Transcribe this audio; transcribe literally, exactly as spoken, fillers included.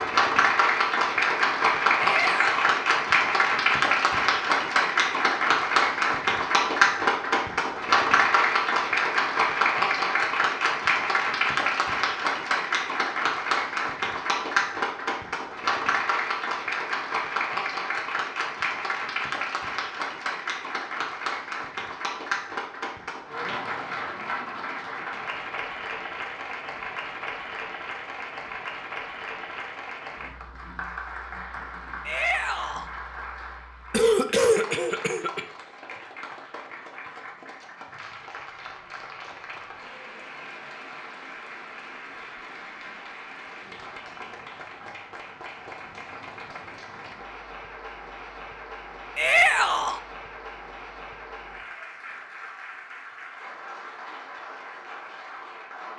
(no speech)